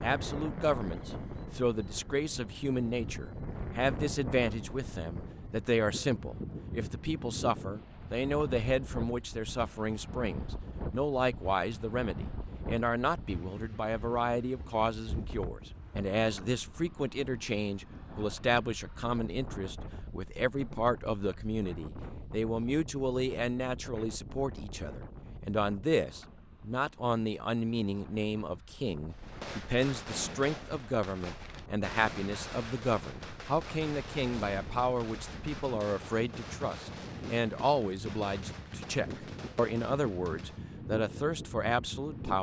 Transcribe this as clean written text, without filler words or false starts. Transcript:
Absolute governments, through the disgrace of human nature, have this advantage with them, that they are simple. If the people suffer, they know the head from which their suffering springs, know likewise the remedy, and are not bewildered by a variety of causes and cures. And as this frequent interchange will establish a common interest with every part of the community, they will mutually and naturally support each other, and on this, not on the unmeaning name of king, depends the strength of government and the happiness of the governed. How came the king by a power which the people are afraid to trust, and always obliged to check? Or, in other words, that a thirst for absolute power